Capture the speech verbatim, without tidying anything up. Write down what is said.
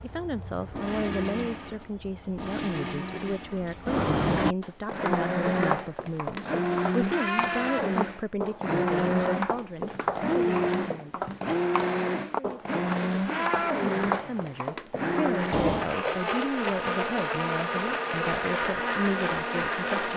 He found himself on one of the many circumjacent mountain ridges with which we are acquainted by means of Doctor Mathers' map of the moon. Within, down a steep perpendicular lane to a cauldron, stood an apartment. Some measure, trailer to the house by beating the light overhead in the mouth of it, without the approach immediately after its inception.